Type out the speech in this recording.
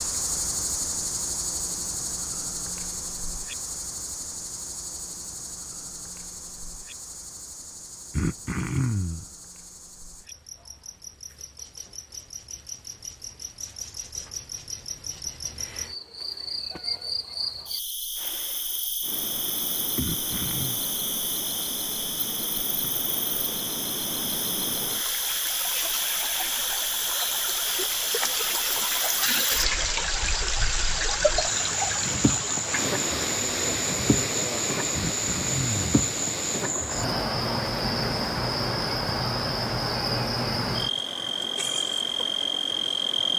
(no speech)